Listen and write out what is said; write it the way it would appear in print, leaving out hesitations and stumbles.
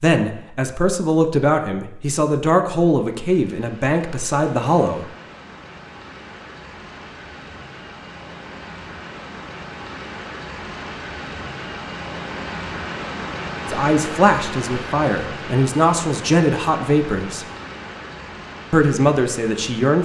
Then, as Percival looked about him, he saw the dark hole of a cave in a bank beside the hollow. His eyes flashed as with fire, and his nostrils jetted hot vapors. He heard his mother say that she yearned